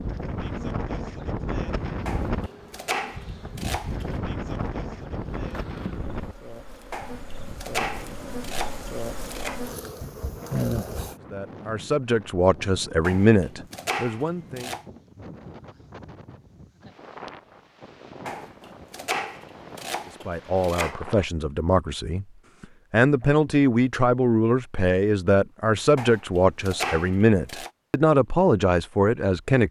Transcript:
That our subjects watch us every minute. There's one thing. Despite all our professions of democracy, and the penalty we tribal rulers pay is that our subjects watch us every minute. Did not apologize for it as Kenneck